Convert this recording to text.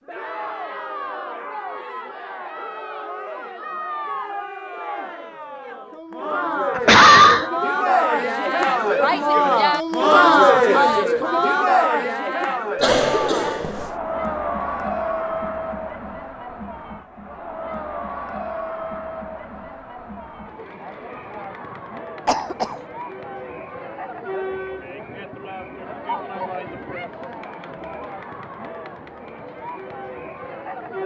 (no speech)